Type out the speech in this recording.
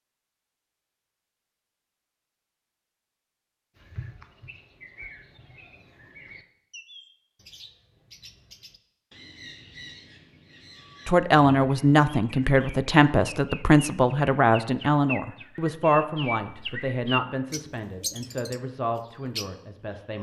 Toward Eleanor was nothing compared with the tempest that the principal had aroused in Eleanor. It was far from liked, but they had not been suspended, and so they resolved to endure it as best they might.